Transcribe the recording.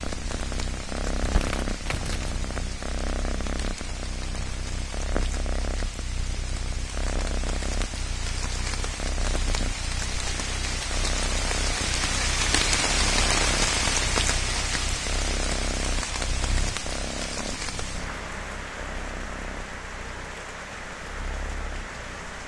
(no speech)